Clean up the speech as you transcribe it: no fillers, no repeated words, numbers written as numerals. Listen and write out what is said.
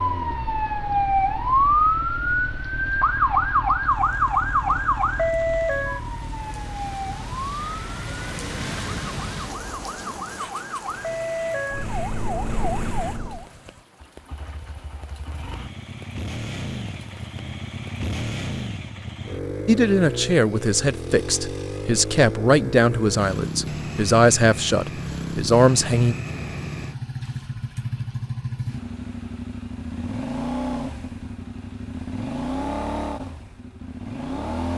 Seated in a chair with his head fixed, his cap right down to his eyelids, his eyes half shut, his arms hanging.